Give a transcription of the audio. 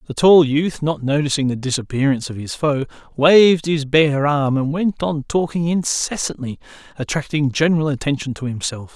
The tall youth, not noticing the disappearance of his foe, waved his bare arm and went on talking incessantly, attracting general attention to himself.